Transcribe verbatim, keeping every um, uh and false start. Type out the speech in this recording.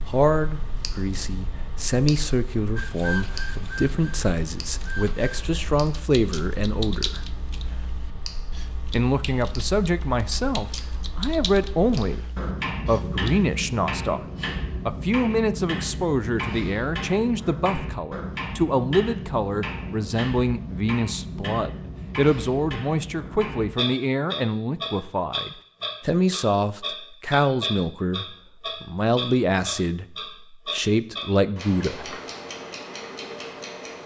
hard, greasy, semicircular form of different sizes with extra strong flavor and odor. In looking up the subject myself, I have read only of greenish nostoc. A few minutes of exposure to the air changed the buff color to a livid color resembling venous blood. It absorbed moisture quickly from the air and liquefied. Semi-soft, cow's milker, mildly acid, shaped like Gouda.